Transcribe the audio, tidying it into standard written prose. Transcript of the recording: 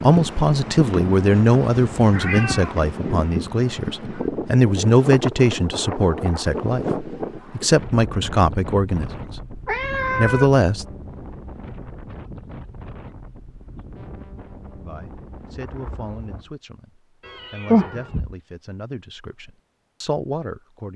Almost positively were there no other forms of insect life upon these glaciers, and there was no vegetation to support insect life, except microscopic organisms. Nevertheless, said to have fallen in Switzerland, and less definitely fits another description. Salt water, according